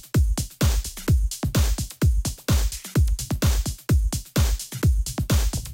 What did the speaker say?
(no speech)